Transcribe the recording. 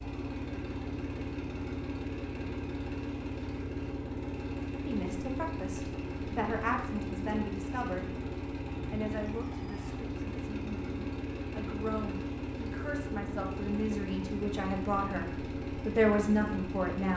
He missed her breakfast. That her absence must then be discovered. And as I looked at the streets of this evening, I groaned and cursed myself for the misery to which I had brought her. But there was nothing for it now.